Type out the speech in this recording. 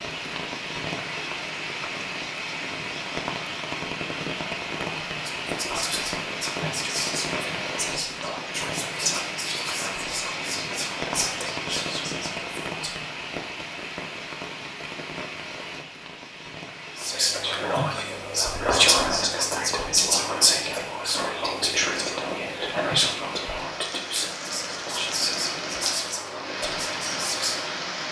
(no speech)